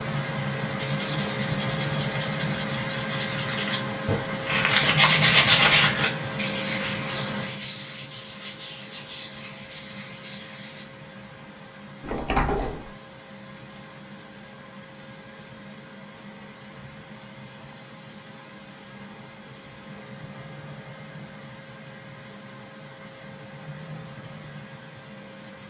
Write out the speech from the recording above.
(no speech)